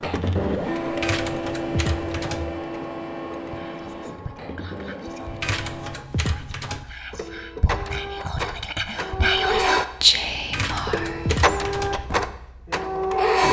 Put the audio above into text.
J-Mar.